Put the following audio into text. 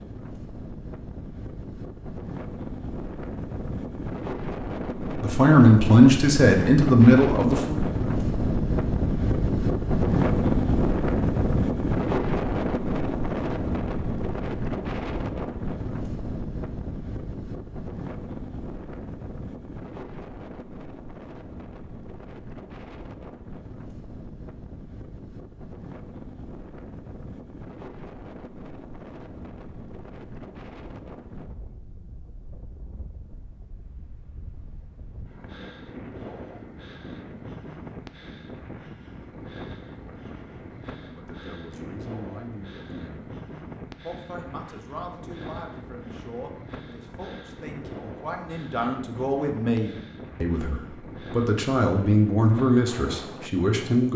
The fireman plunged his head into the middle of the flame. What fight matters rather too lively for him, sure, and his folks think on quieting him down to go with me. With her. But the child being born of her mistress, she wished him